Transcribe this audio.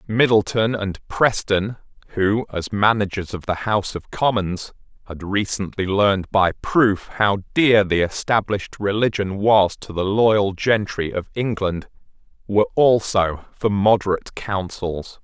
Middleton and Preston, who, as managers of the House of Commons, had recently learned by proof how dear the established religion was to the loyal gentry of England, were also for moderate counsels.